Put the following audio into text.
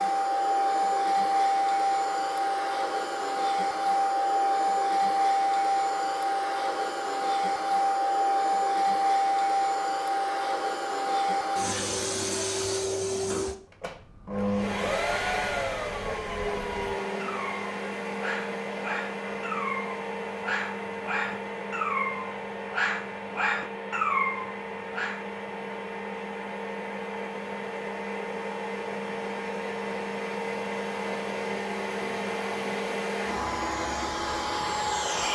(no speech)